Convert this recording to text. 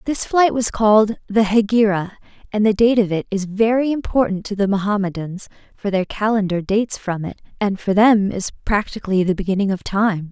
This flight was called the Hegira, and the date of it is very important to the Mohammedans, for their calendar dates from it, and for them is practically the beginning of time.